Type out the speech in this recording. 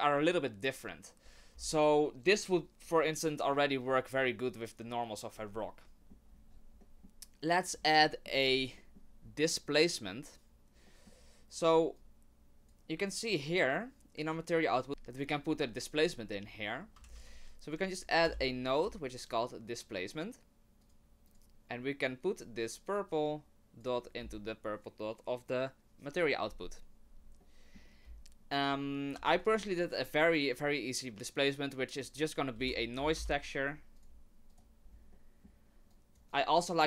are a little bit different. So this would, for instance, already work very good with the normal software rock. Let's add a displacement. So you can see here in our material output that we can put a displacement in here. So we can just add a node which is called displacement, and we can put this purple dot into the purple dot of the material output. I personally did a very easy displacement, which is just going to be a noise texture. I also like